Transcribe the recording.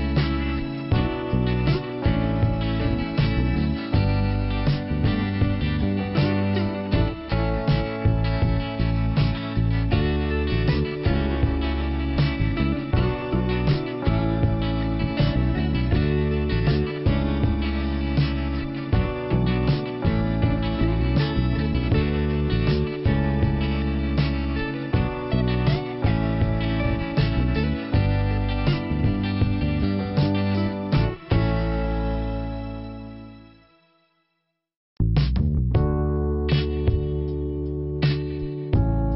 (no speech)